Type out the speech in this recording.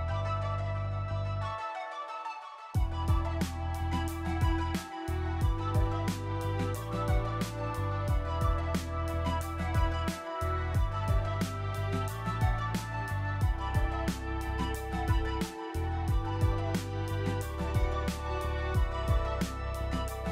(no speech)